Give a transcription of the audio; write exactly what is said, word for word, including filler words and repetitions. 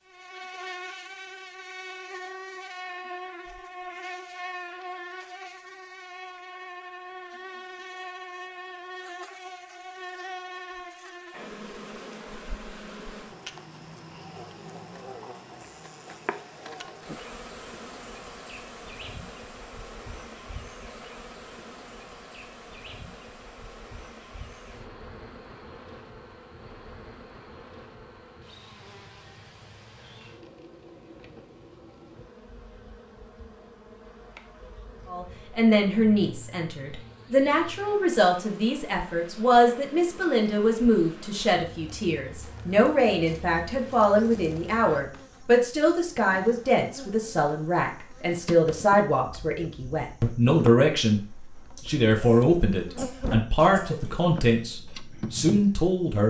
And then her niece entered. The natural result of these efforts was that Miss Belinda was moved to shed a few tears. No rain, in fact, had fallen within the hour, but still the sky was dense with a sullen wrack, and still the sidewalks were inky wet. No direction. She therefore opened it, and part of the contents soon told her